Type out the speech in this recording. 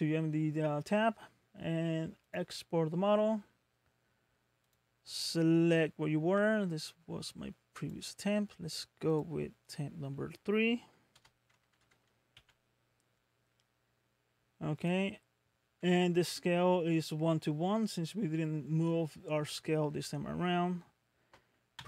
So you have the tab and export the model. Select where you were. This was my previous temp. Let's go with temp number 3. Okay, and the scale is 1:1 since we didn't move our scale this time around.